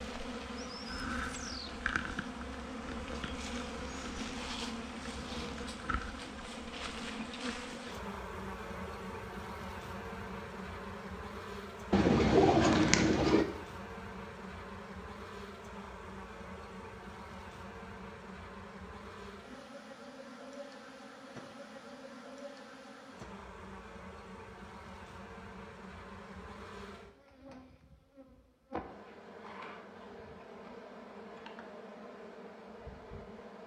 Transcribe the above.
(no speech)